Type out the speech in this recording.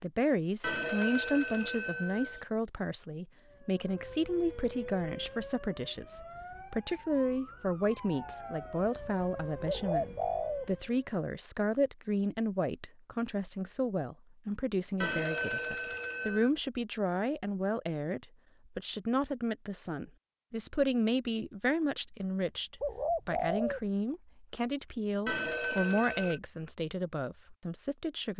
The berries, arranged on bunches of nice curled parsley, make an exceedingly pretty garnish for supper dishes, particularly for white meats like boiled fowl à la béchamel. The three colors, scarlet, green, and white, contrasting so well and producing a very good effect. The room should be dry and well aired, but should not admit the sun. This pudding may be very much enriched by adding cream, candied peel, or more eggs than stated above. Some sifted sugar